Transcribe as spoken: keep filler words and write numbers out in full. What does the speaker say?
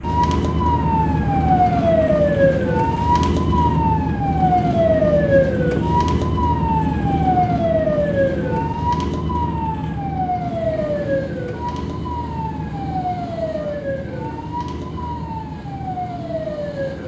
(no speech)